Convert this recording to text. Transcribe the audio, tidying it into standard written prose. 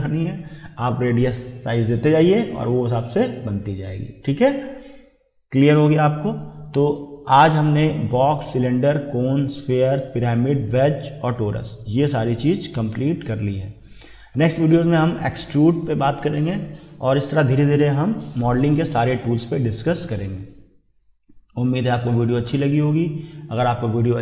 बनानी है, आप रेडियस साइज देते जाइए और वो हिसाब से बनती जाएगी। ठीक है, क्लियर हो गया आपको। तो आज हमने बॉक्स, सिलेंडर, कोन, स्फीयर, पिरामिड, वेज और टोरस ये सारी चीज़ कंप्लीट कर ली है। नेक्स्ट वीडियोस में हम एक्सट्रूड पे बात करेंगे और इस तरह धीरे धीरे हम मॉडलिंग के सारे टूल्स पे डिस्कस करेंगे। उम्मीद है आपको वीडियो अच्छी लगी होगी। अगर आपको वीडियो